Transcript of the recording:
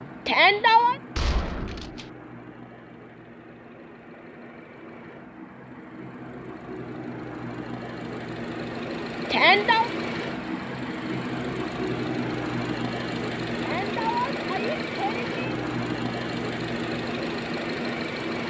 $10? $10? Are you kidding me?